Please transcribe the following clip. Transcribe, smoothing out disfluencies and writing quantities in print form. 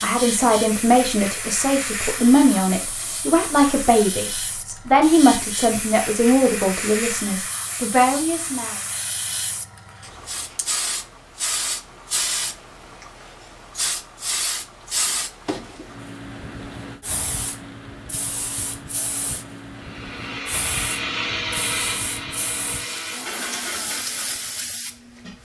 I had inside information that it was safe to put the money on it. He wept like a baby. Then he muttered something that was inaudible to the listeners. The various men.